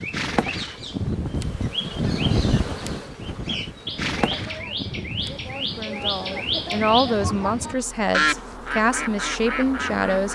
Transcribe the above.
And all those monstrous heads cast misshapen shadows